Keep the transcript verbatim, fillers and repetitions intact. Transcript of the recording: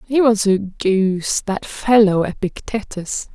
He was a goose, that fellow Epictetus.